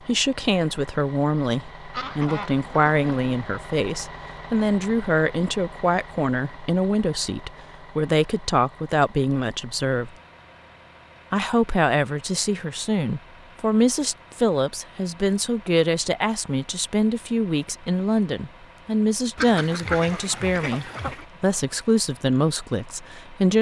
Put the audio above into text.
He shook hands with her warmly and looked inquiringly in her face, and then drew her into a quiet corner in a window seat where they could talk without being much observed. I hope, however, to see her soon, for Mrs. Phillips has been so good as to ask me to spend a few weeks in London, and Mrs. Dunn is going to spare me. Less exclusive than most cliques, and